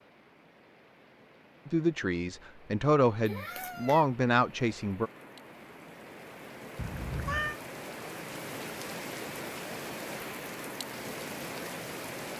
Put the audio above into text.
through the trees, and Toto had long been out chasing birds.